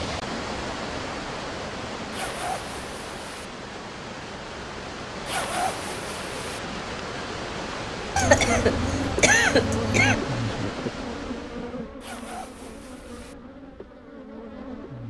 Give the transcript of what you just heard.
(no speech)